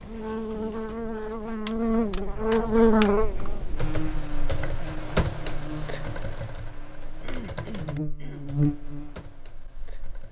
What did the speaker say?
(no speech)